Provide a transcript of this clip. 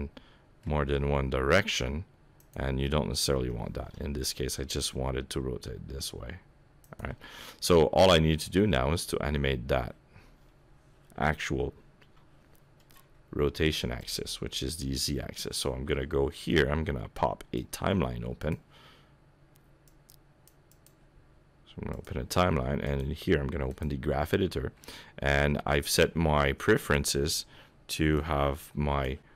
more than one direction, and you don't necessarily want that. In this case, I just wanted to rotate this way. All right, so all I need to do now is to animate that actual rotation axis, which is the z-axis. So I'm gonna go here, I'm gonna pop a timeline open. So I'm gonna open a timeline, and in here I'm gonna open the graph editor, and I've set my preferences to have my